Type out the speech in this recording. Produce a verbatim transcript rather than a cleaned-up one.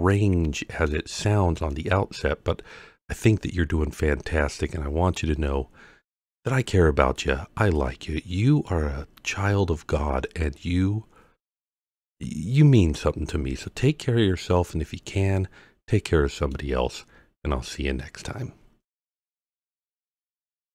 range as it sounds on the outset, but I think that you're doing fantastic, and I want you to know that I care about you. I like you. You are a child of God, and you, you mean something to me. So take care of yourself, and if you can, take care of somebody else, and I'll see you next time.